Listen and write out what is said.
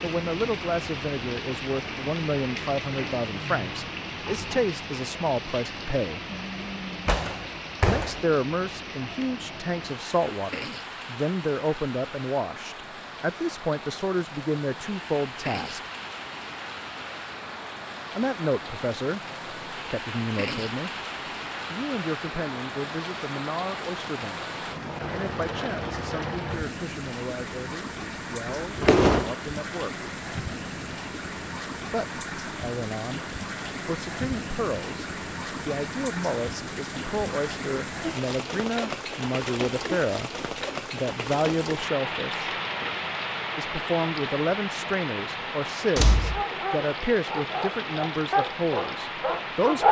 When a little glass of vinegar is worth 1,500,000 francs, its taste is a small price to pay. Next, they're immersed in huge tanks of salt water. Then they're opened up and washed. At this point, the sorters begin their twofold task. On that note, Professor, Captain Nemo told me, you and your companion go visit the Manar Oyster Bank. And if by chance some eager fishermen arrive early, well, help them at work. But, I went on, for secreting pearls, the ideal mollusk is the pearl oyster Meleagrina margaritifera. That valuable shellfish is performed with 11 strainers, or sieves, that are pierced with different numbers of holes. Those